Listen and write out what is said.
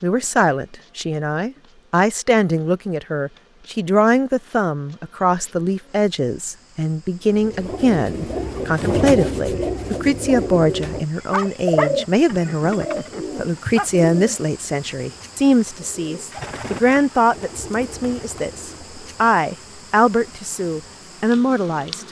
We were silent, she and I standing looking at her, she drawing the thumb across the leaf edges and beginning again, contemplatively. Lucrezia Borgia, in her own age, may have been heroic, but Lucrezia in this late century seems to cease. The grand thought that smites me is this: I, Albert Tissot, am immortalized